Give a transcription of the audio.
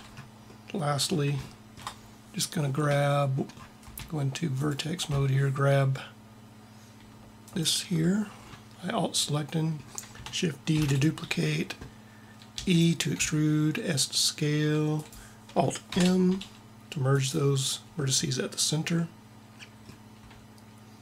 Lastly, just going to go into vertex mode here, grab this here by Alt-selecting, Shift-D to duplicate, E to extrude, S to scale, Alt-M to merge those vertices at the center.